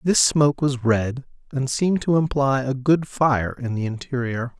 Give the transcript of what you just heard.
This smoke was red and seemed to imply a good fire in the interior.